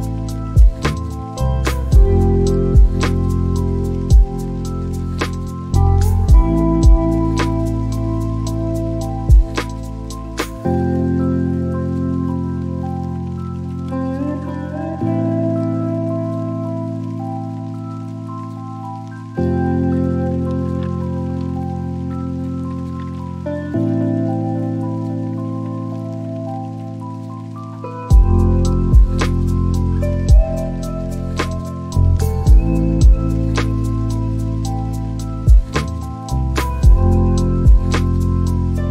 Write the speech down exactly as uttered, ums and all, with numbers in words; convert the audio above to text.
(no speech)